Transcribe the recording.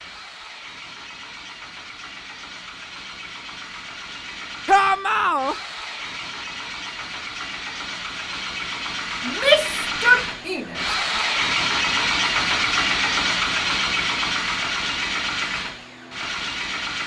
Come on! Mr. Penis!